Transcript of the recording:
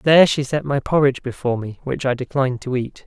There she set my porridge before me, which I declined to eat.